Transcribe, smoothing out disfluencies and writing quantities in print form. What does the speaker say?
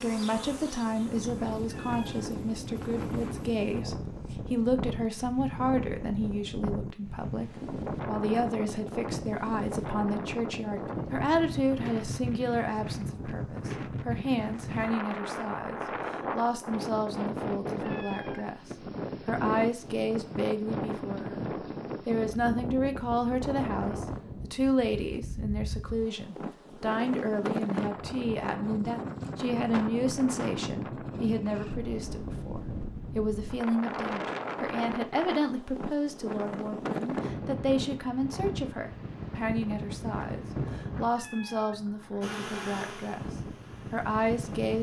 During much of the time, Isabelle was conscious of Mr. Goodwood's gaze. He looked at her somewhat harder than he usually looked in public, while the others had fixed their eyes upon the churchyard. Her attitude had a singular absence of purpose. Her hands, hanging at her sides, lost themselves in the folds of her black dress. Her eyes gazed vaguely before her. There was nothing to recall her to the house. The two ladies, in their seclusion, dined early and had tea at Mundet. She had a new sensation. He had never produced it before. It was a feeling of danger. Her aunt had evidently proposed to Lord Warburton that they should come in search of her, hanging at her sides, lost themselves in the folds of her black dress. Her eyes gazed